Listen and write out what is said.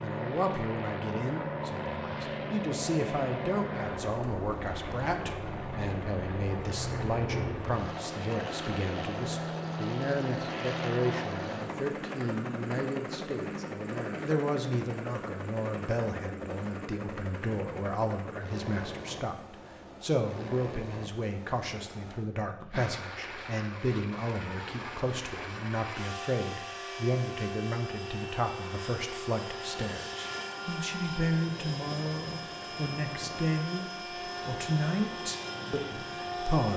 I'll up here when I get in. So need to see if I don't. That's all. I'm a work-ass brat. And having made this Elijah promise, the voice began to whisper. The unanimous declaration of the 13 United States of America. There was neither knocker nor bell handle at the open door where Oliver and his master stopped. So, groping his way cautiously through the dark passage, and bidding Oliver keep close to him and not be afraid, the undertaker mounted to the top of the first flight of stairs. Will she be buried tomorrow, or next day, or tonight? Pause.